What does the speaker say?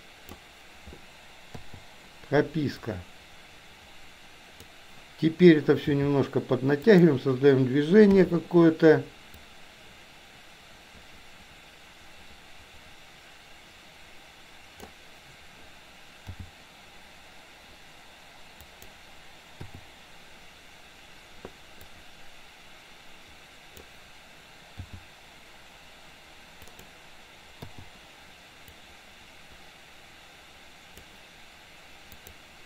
Прописка. Теперь это все немножко поднатягиваем, создаем движение какое-то.